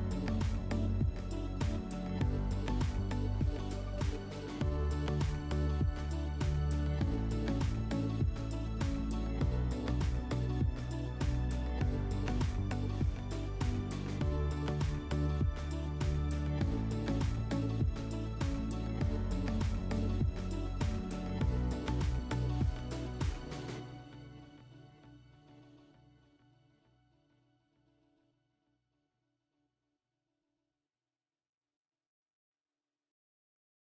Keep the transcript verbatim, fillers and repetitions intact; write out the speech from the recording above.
(no speech)